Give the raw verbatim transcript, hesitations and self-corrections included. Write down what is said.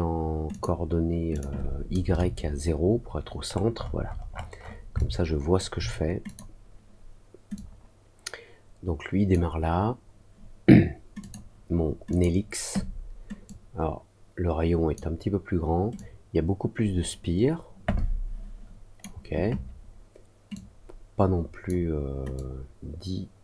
en coordonnées euh, Y à zéro pour être au centre, voilà. Comme ça je vois ce que je fais. Donc lui il démarre là. Mon hélix. Alors le rayon est un petit peu plus grand. Il y a beaucoup plus de spires. Ok. Pas non plus euh, dix